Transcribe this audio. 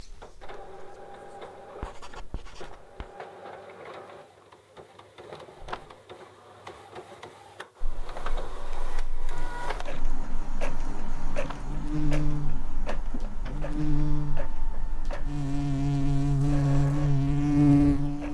(no speech)